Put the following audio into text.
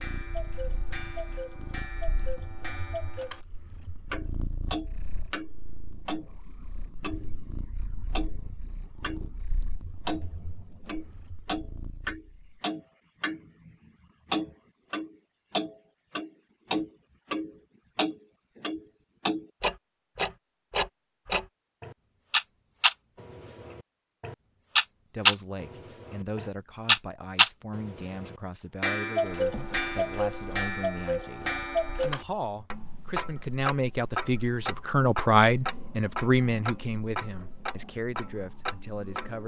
Devil's Lake, and those that are caused by ice forming dams across the valley of the river that lasted only during the Ice Age. In the hall, Crispin could now make out the figures of Colonel Pride and of 3 men who came with him. Is carried adrift until it is covered